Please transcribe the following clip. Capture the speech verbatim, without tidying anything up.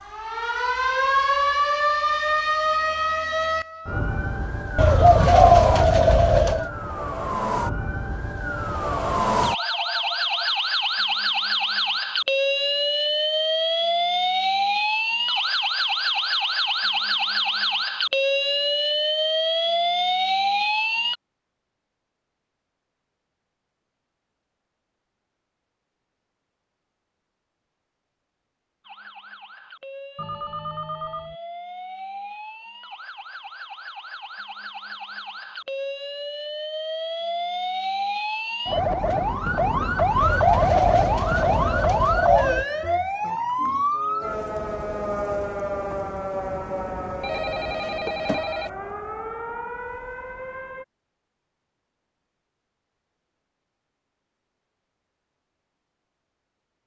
(no speech)